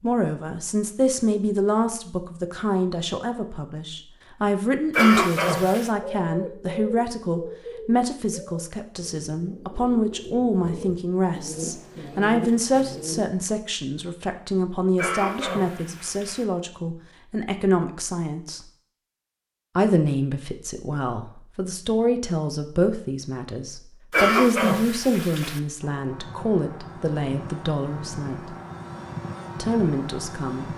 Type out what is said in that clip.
Moreover, since this may be the last book of the kind I shall ever publish, I have written into it as well as I can the heretical, metaphysical scepticism upon which all my thinking rests, and I have inserted certain sections reflecting upon the established methods of sociological and economic science. Either name befits it well, for the story tells of both these matters, but it is the use and wont in this land to call it the Lay of the Dolorous Night. Tournament was come,